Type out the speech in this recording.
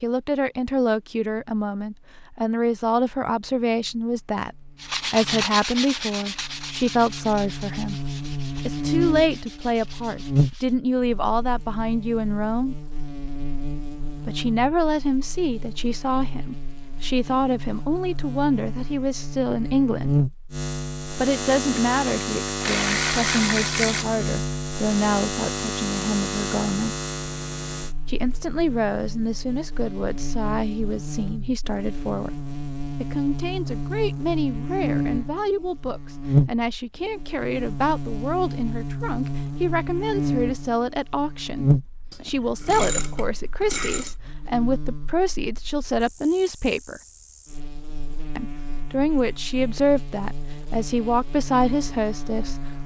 She looked at her interlocutor a moment, and the result of her observation was that, as had happened before, she felt sorry for him. "It's too late to play a part. Didn't you leave all that behind you in Rome?" But she never let him see that she saw him. She thought of him only to wonder that he was still in England. "But it doesn't matter," he exclaimed, pressing her still harder, though now without touching the hem of her garment. She instantly rose, and as soon as Goodwood saw he was seen, he started forward. "It contains a great many rare and valuable books, and as she can't carry it about the world in her trunk, he recommends her to sell it at auction. She will sell it, of course, at Christie's, and with the proceeds she'll set up a newspaper." During which she observed that, as he walked beside his hostess,